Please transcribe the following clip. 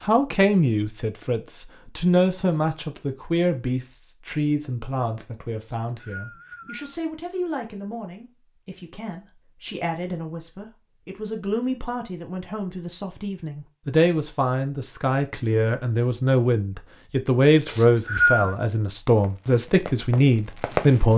"How came you," said Fritz, "to know so much of the queer beasts, trees, and plants that we have found here?" "You shall say whatever you like in the morning, if you can," she added in a whisper. It was a gloomy party that went home through the soft evening. The day was fine, the sky clear, and there was no wind, yet the waves rose and fell as in a storm. "As thick as we need." Then paused